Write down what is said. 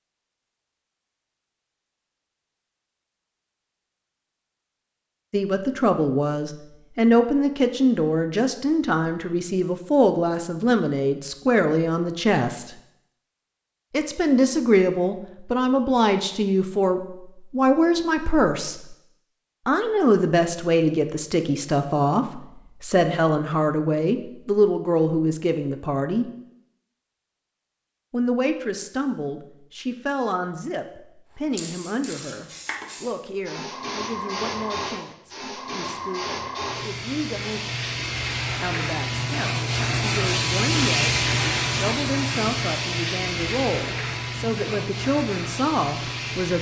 See what the trouble was, and opened the kitchen door just in time to receive a full glass of lemonade squarely on the chest. "It's been disagreeable, but I'm obliged to you for why, where's my purse?" "I know the best way to get the sticky stuff off," said Helen Hardaway, the little girl who was giving the party. When the waitress stumbled, she fell on Zip, pinning him under her. "Look here, I'll give you one more chance," he squeaked. "If you don't—" On the back steps, he gave one yelp, doubled himself up and began to roll, so that what the children saw was a